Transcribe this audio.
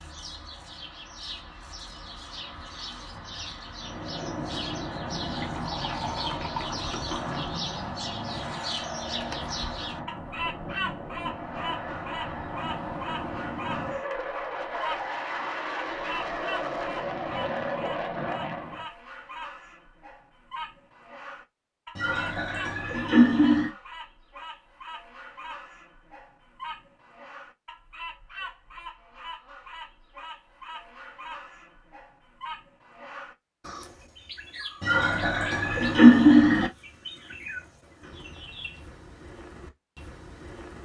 (no speech)